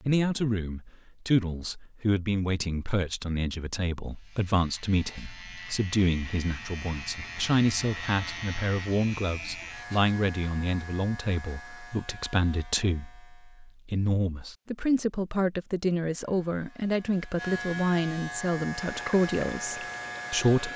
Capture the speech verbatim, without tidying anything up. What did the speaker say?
In the outer room, Toodles, who had been waiting perched on the edge of a table, advanced to meet him, subduing his natural buoyancy. A shiny silk hat and a pair of worn gloves, lying ready on the end of a long table, looked expanded too. Enormous. The principal part of the dinner is over, and I drink but little wine and seldom touch cordials. Short